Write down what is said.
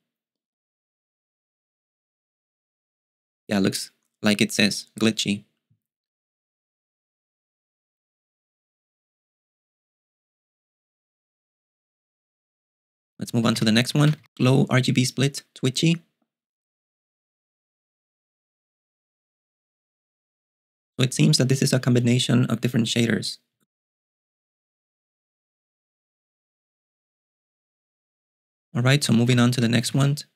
Yeah, looks like it says glitchy. Let's move on to the next one. Glow RGB split, twitchy. So it seems that this is a combination of different shaders. All right, so moving on to the next one.